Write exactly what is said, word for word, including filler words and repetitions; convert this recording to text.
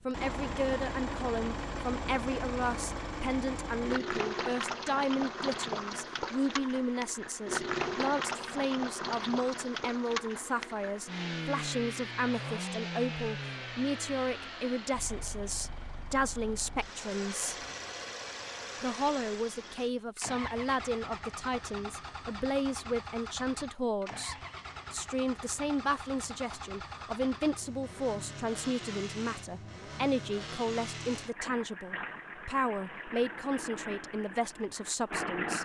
From every girder and column, from every arras, pendant and looping, burst diamond glitterings, ruby luminescences, lanced flames of molten emerald and sapphires, flashings of amethyst and opal, meteoric iridescences, dazzling spectrums. The hollow was the cave of some Aladdin of the Titans, ablaze with enchanted hordes. Streamed the same baffling suggestion of invincible force transmuted into matter, energy coalesced into the tangible, power made concentrate in the vestments of substance.